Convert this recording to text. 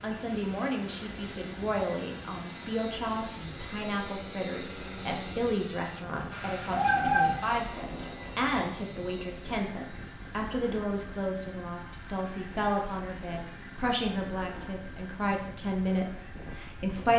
On Sunday morning, she feasted royally on veal chops and pineapple fritters at Billy's restaurant at a cost of 25 cents, and tipped the waitress 10 cents. After the door was closed and locked, Dulcie fell upon her bed, crushing her black tip, and cried for 10 minutes. In spite